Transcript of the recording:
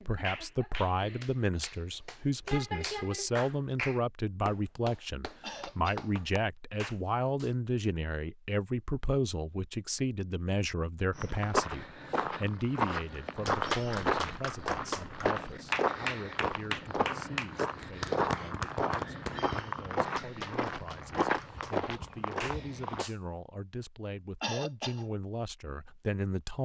perhaps the pride of the ministers, whose business was seldom interrupted by reflection, might reject as wild and visionary every proposal which exceeded the measure of their capacity, and deviated from the forms and precedents of office. Alaric appears to have seized the fate of those party enterprises in which the abilities of a general are displayed with more genuine luster than in the